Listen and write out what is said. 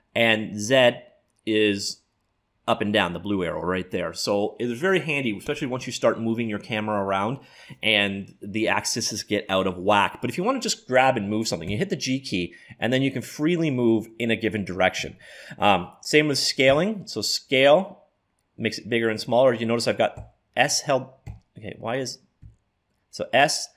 and Z is up and down, the blue arrow right there. So it's very handy, especially once you start moving your camera around and the axes get out of whack. But if you want to just grab and move something, you hit the G key and then you can freely move in a given direction. Same with scaling. So scale makes it bigger and smaller. You notice I've got S held. Okay, why is... So S